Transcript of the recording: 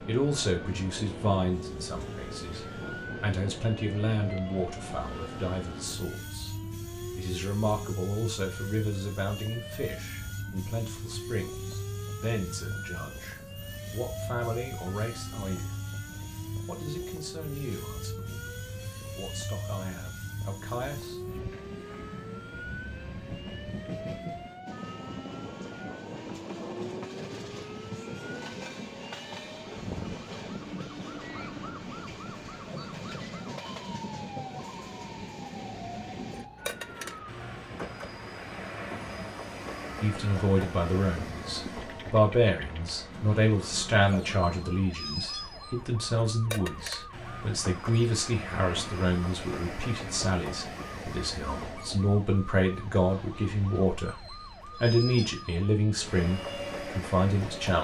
It also produces vines in some places, and has plenty of land and waterfowl of divers sorts. It is remarkable also for rivers abounding in fish, and plentiful springs. Then, said the judge, what family or race are you? What does it concern you, answered the woman, what stock I am? Alcaeus? And avoided by the Romans. The barbarians, not able to stand the charge of the legions, hid themselves in the woods, whence they grievously harassed the Romans with repeated sallies at this hill. Norban prayed that God would give him water, and immediately a living spring, confined in its channel,